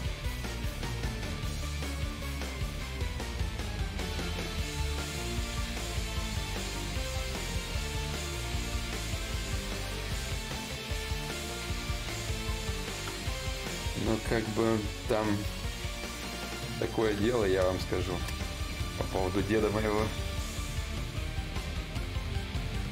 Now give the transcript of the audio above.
Ну, как бы там такое дело, я вам скажу, по поводу деда моего.